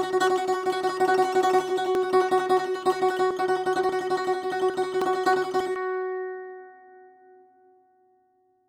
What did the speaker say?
(no speech)